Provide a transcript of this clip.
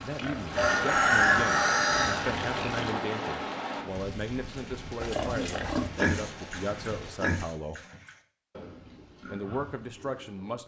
That evening, guests came again and spent half the night in dancing, while a magnificent display of fireworks lighted up the Piazza of San Paolo. And the work of destruction must